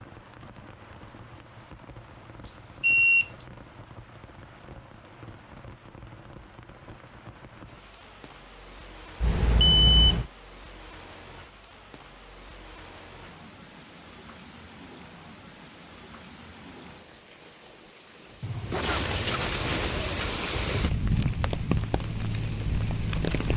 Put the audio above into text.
(no speech)